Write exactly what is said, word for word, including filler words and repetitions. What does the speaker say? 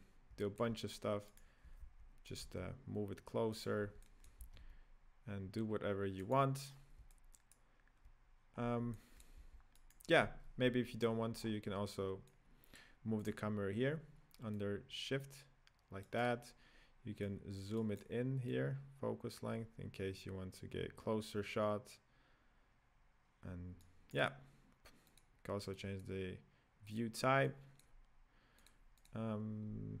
do a bunch of stuff. Just uh, move it closer and do whatever you want. Um, yeah, maybe if you don't want to, you can also move the camera here under Shift like that. You can zoom it in here, focus length, in case you want to get closer shot. And yeah, you can also change the view type. Um,